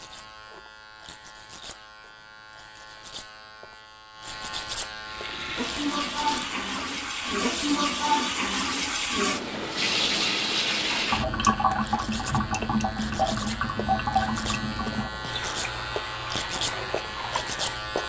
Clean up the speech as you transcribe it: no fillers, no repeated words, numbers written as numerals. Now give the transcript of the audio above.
(no speech)